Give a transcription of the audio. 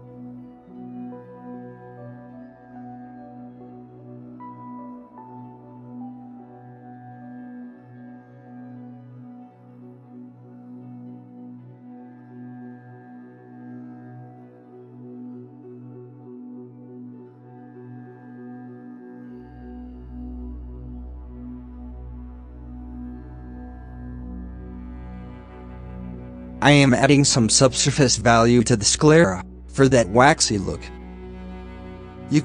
I am adding some subsurface value to the sclera, for that waxy look.